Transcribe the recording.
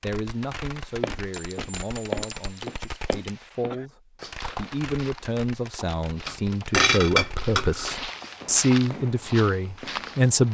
There is nothing so dreary as a monologue on which its cadence falls. The even returns of sound seem to show a purpose. See Into Fury, and